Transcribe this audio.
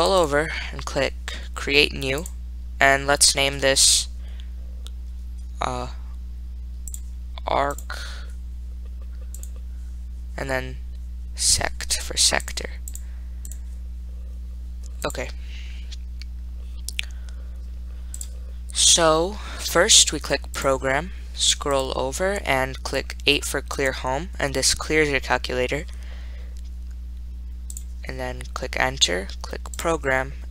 Scroll over and click Create New, and let's name this arc, and then sect for sector. Okay. So first we click Program, scroll over and click 8 for Clear Home, and this clears your calculator. And then click Enter, click Program,